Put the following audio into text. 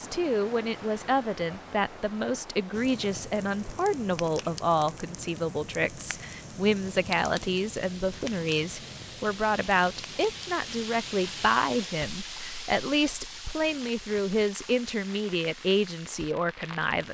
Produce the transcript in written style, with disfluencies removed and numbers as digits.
too, when it was evident that the most egregious and unpardonable of all conceivable tricks, whimsicalities, and buffooneries, were brought about, if not directly by him, at least plainly through his intermediate agency or connivance.